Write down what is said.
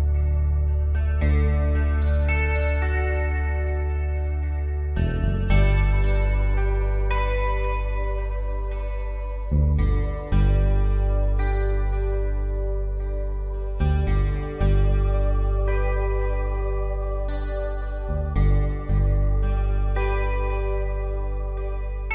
(no speech)